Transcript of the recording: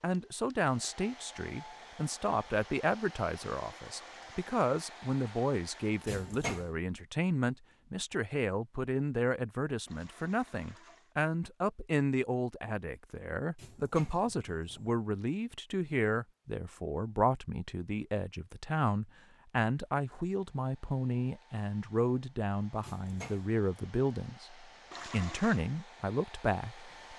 and so down State Street and stopped at the Advertiser office, because when the boys gave their literary entertainment, Mr. Hale put in their advertisement for nothing. And up in the old attic there, the compositors were relieved to hear, therefore brought me to the edge of the town, and I wheeled my pony and rode down behind the rear of the buildings. In turning, I looked back,